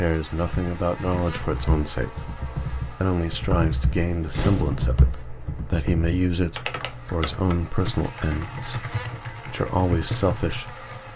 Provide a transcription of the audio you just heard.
cares nothing about knowledge for its own sake, and only strives to gain the semblance of it, that he may use it for his own personal ends, which are always selfish